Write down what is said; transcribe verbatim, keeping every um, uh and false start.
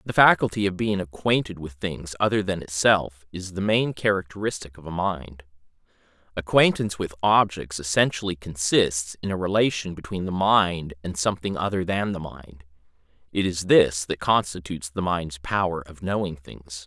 The faculty of being acquainted with things other than itself is the main characteristic of a mind. Acquaintance with objects essentially consists in a relation between the mind and something other than the mind. It is this that constitutes the mind's power of knowing things.